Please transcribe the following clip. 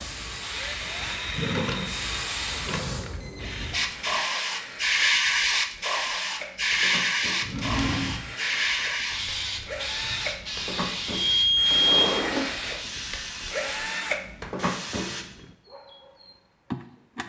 (no speech)